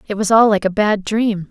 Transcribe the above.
It was all like a bad dream.